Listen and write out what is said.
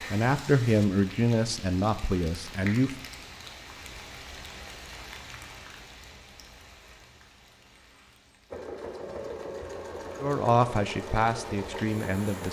and after him Erginus and Nauplius, and tore off as she passed the extreme end of the